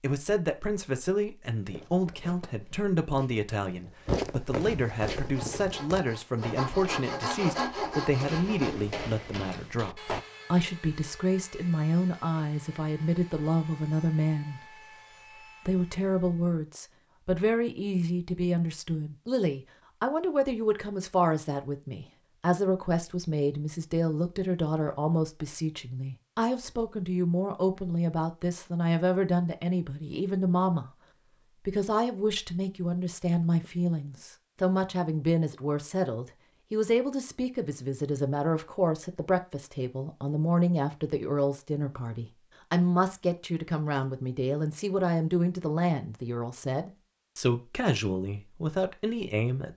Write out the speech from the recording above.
It was said that Prince Vasíli and the old count had turned upon the Italian, but the latter had produced such letters from the unfortunate deceased that they had immediately let the matter drop. "I should be disgraced in my own eyes if I admitted the love of another man." They were terrible words, but very easy to be understood. "Lily, I wonder whether you would come as far as that with me?" As the request was made, Mrs. Dale looked at her daughter almost beseechingly. "I have spoken to you more openly about this than I have ever done to anybody, even to mamma, because I have wished to make you understand my feelings." Though much having been, as it were, settled, he was able to speak of his visit as a matter of course at the breakfast table on the morning after the Earl's dinner party. "I must get you to come round with me, Dale, and see what I am doing to the land," the Earl said. So casually, without any aim at